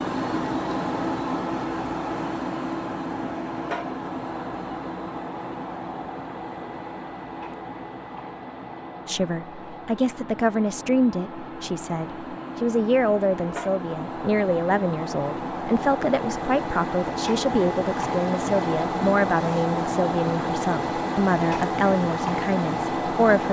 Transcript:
Shiver. I guess that the governess dreamed it, she said. She was a year older than Sylvia, nearly 11 years old, and felt that it was quite proper that she should be able to explain to Sylvia more about a name than Sylvia knew herself, the mother of Eleanor's unkindness, or of her